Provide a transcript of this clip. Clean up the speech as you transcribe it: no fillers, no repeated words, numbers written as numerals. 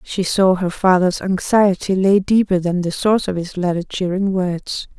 She saw her father's anxiety lay deeper than the source of his letter-cheering words.